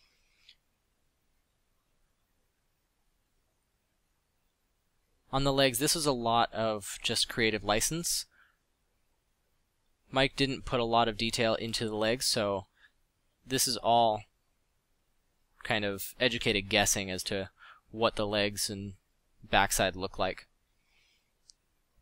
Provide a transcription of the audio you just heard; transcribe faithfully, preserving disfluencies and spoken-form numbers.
On the legs, this was a lot of just creative license. Mike didn't put a lot of detail into the legs, so this is all kind of educated guessing as to what the legs and backside look like.